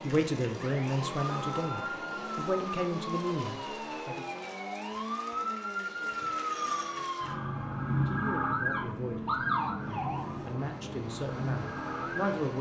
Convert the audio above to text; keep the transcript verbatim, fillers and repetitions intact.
He waited over and then swam out again. And when it came to the moonlight, I could but he knew it could not be avoided, and matched in a certain manner neither a